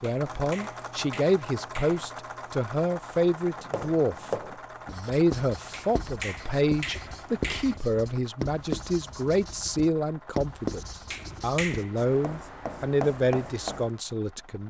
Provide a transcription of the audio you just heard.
Whereupon she gave his post to her favourite dwarf, and made her fop of a page the keeper of his Majesty's great seal and confidant, found alone and in a very disconsolate condition.